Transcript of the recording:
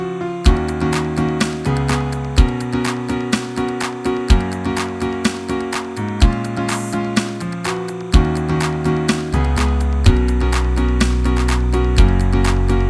(no speech)